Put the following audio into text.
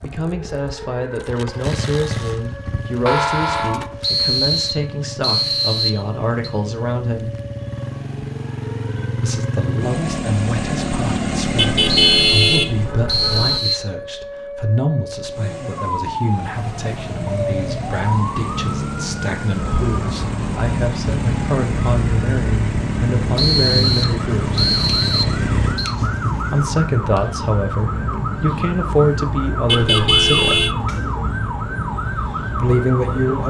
Becoming satisfied that there was no serious wound, he rose to his feet and commenced taking stock of the odd articles around him. This is the lowest and wettest part of the swamp, and would be but lightly searched, for none would suspect that there was a human habitation among these brown ditches and stagnant pools. I have set my heart upon your marrying, and upon your marrying many fools. On second thoughts, however, you can't afford to be other than considerate. Believing that you